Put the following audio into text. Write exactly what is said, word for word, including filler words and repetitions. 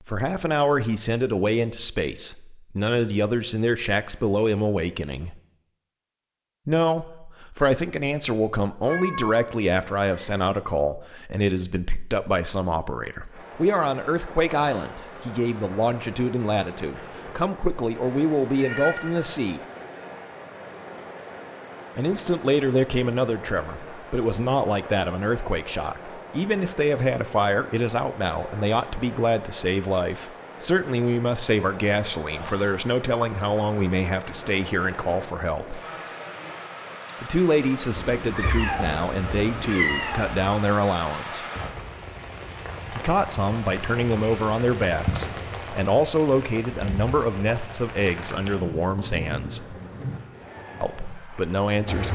For half an hour he sent it away into space, none of the others in their shacks below him awakening. No, for I think an answer will come only directly after I have sent out a call, and it has been picked up by some operator. We are on Earthquake Island. He gave the longitude and latitude. Come quickly or we will be engulfed in the sea. An instant later there came another tremor, but it was not like that of an earthquake shock. Even if they have had a fire, it is out now, and they ought to be glad to save life. Certainly we must save our gasoline, for there is no telling how long we may have to stay here and call for help. The two ladies suspected the truth now, and they too cut down their allowance. He caught some by turning them over on their backs, and also located a number of nests of eggs under the warm sands. Help, but no answers